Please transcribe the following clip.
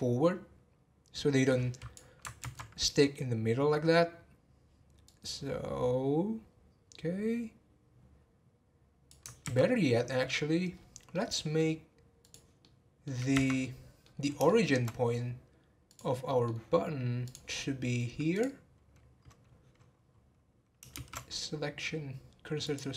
forward so they don't stick in the middle like that. So, okay. Better yet, actually, let's make the origin point of our button should be here. Selection, cursor to